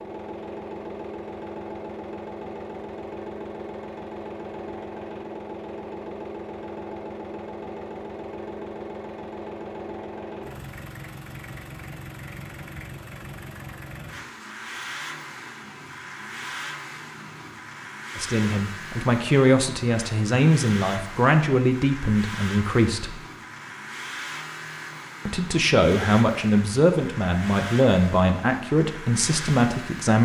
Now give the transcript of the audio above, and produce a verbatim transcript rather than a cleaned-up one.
In him, and my curiosity as to his aims in life gradually deepened and increased. I wanted to show how much an observant man might learn by an accurate and systematic examination